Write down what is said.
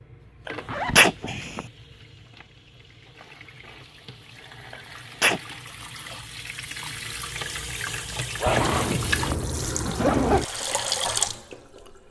(no speech)